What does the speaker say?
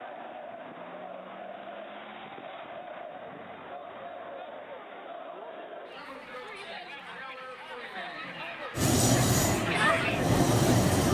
(no speech)